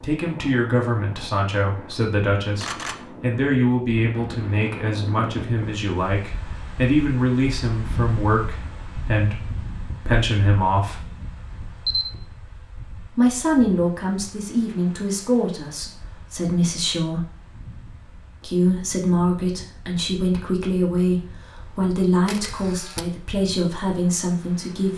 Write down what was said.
"Take him to your government, Sancho," said the Duchess, "and there you will be able to make as much of him as you like, and even release him from work and pension him off." "My son-in-law comes this evening to escort us," said Mrs. Shaw. "Q," said Margaret, and she went quickly away, while delight caused by the pleasure of having something to give